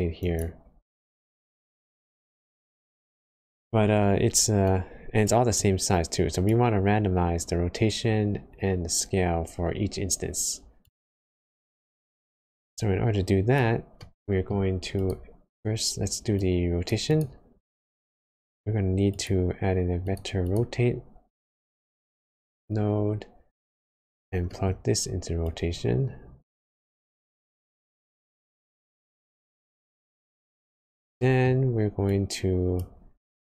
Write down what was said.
here. But and it's all the same size too. So we want to randomize the rotation and the scale for each instance. So in order to do that, we're going to first, let's do the rotation. We're going to need to add in a vector rotate node and plug this into rotation. Then we're going to